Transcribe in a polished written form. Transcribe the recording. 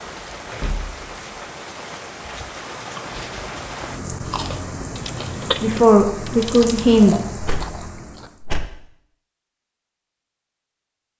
Before we cook him.